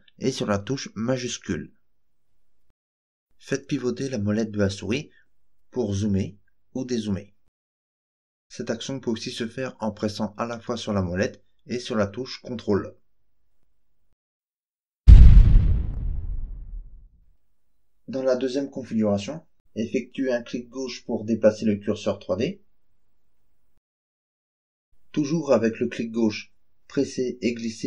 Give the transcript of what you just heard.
et sur la touche majuscule. Faites pivoter la molette de la souris pour zoomer ou dézoomer. Cette action peut aussi se faire en pressant à la fois sur la molette et sur la touche CTRL. Dans la deuxième configuration, effectuez un clic gauche pour déplacer le curseur 3D. Toujours avec le clic gauche, pressez et glissez